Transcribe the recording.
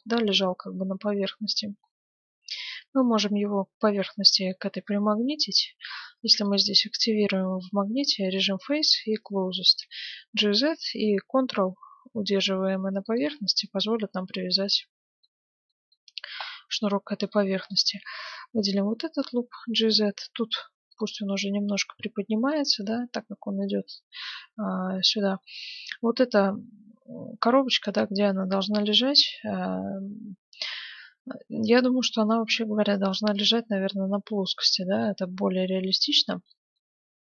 да, лежал как бы на поверхности. Мы можем его к поверхности к этой примагнитить. Если мы здесь активируем в магните режим Face и Closest, GZ и Ctrl, удерживаемые на поверхности, позволят нам привязать шнурок к этой поверхности. Выделим вот этот луп GZ. Тут пусть он уже немножко приподнимается, да, так как он идет сюда. Вот эта коробочка, да, где она должна лежать, я думаю, что она, вообще говоря, должна лежать, наверное, на плоскости, да, это более реалистично.